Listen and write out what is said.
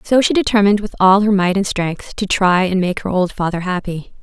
So she determined with all her might and strength to try and make her old father happy.